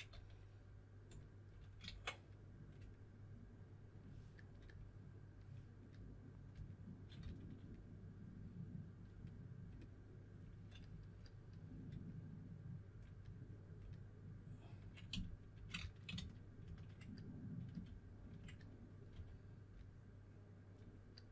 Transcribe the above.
(no speech)